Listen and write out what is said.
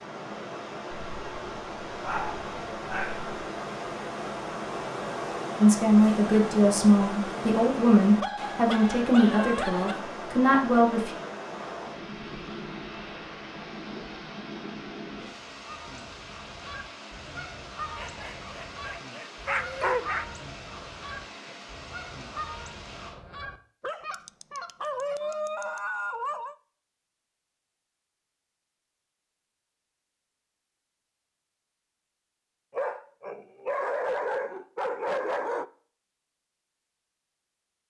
and Scanley a good deal smaller. The old woman, having taken the other 12, could not well refuse.